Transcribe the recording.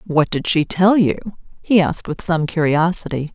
"What did she tell you?" he asked with some curiosity.